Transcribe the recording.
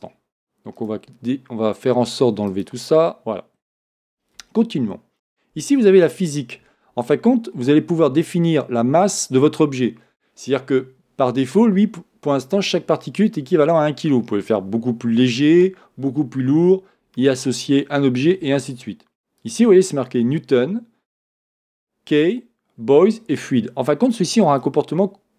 Bon. Donc on va faire en sorte d'enlever tout ça. Voilà. Continuons. Ici, vous avez la physique. En fin de compte, vous allez pouvoir définir la masse de votre objet. C'est-à-dire que, par défaut, lui, pour l'instant, chaque particule est équivalent à 1 kg. Vous pouvez le faire beaucoup plus léger, beaucoup plus lourd, y associer un objet, et ainsi de suite. Ici, vous voyez, c'est marqué Newton, K, Boys et fluide. En fin de compte, ceux-ci auront un comportement